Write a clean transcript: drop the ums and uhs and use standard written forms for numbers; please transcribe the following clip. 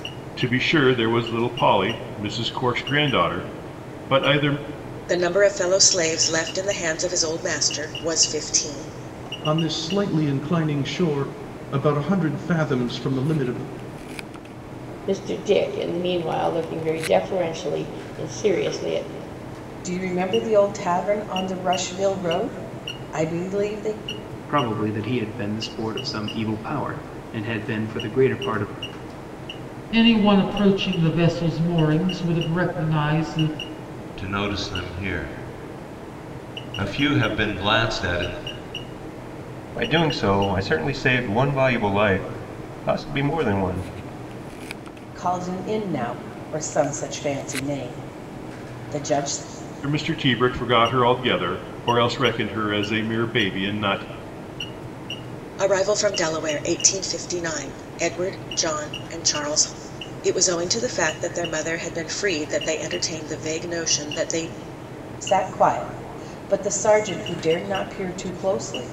To be sure, there was little Polly, Mrs. Cork's granddaughter, but either... The number of fellow slaves left in the hands of his old master was 15. On this slightly inclining shore, about 100 fathoms from the limit of... Mr. Dick, in the meanwhile, looking very deferentially and seriously at me. Do you remember the old tavern on the Rushville Road? I believe they... Probably that he had been the sport of some evil power, and had been for the greater part of... Anyone approaching the vessel's moorings would have recognized the... To notice them here. A few have been glanced at it. By doing so, I certainly saved one valuable life, possibly more than one. Called an inn now, or some such fancy name. The judge... Mr. Tebrick forgot her altogether, or else reckoned her as a mere baby and not... Arrival from Delaware, 1859. Edward, John, and Charles. It was owing to the fact that their mother had been freed that they entertained the vague notion that they... Sat quiet, but the sergeant, who dared not peer too closely,